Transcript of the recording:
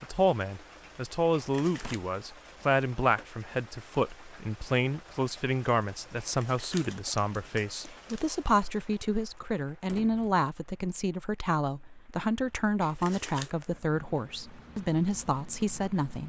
A tall man, as tall as the Loup he was, clad in black from head to foot, in plain, close fitting garments that somehow suited the sombre face. With this apostrophe to his "critter," ending in a laugh at the conceit of her tallow, the hunter turned off on the track of the third horse. Been in his thoughts, he said nothing.